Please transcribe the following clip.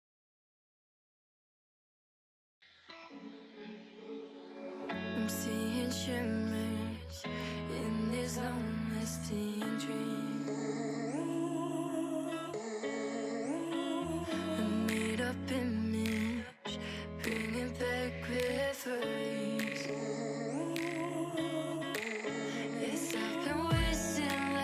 I'm seeing shimmers in these long-lasting dreams. A made-up image, bring it back with ease.